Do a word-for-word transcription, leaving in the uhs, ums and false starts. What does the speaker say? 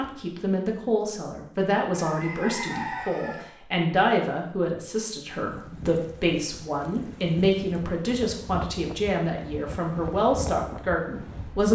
keep them in the coal cellar, for that was already bursting with coal, and Diva, who had assisted her, the base one, in making a prodigious quantity of jam that year from her well-stocked garden, was